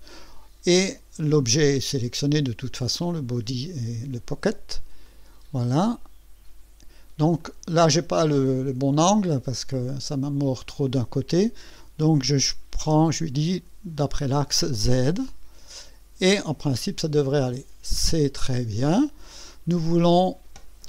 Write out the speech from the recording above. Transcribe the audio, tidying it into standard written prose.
Et l'objet est sélectionné de toute façon, le body et le pocket. Voilà. Donc là, j'ai pas le bon angle parce que ça m'a mord trop d'un côté. Donc je lui dis d'après l'axe Z. Et en principe, ça devrait aller. C'est très bien. Nous voulons